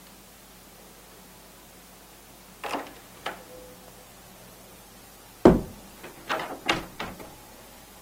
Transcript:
(no speech)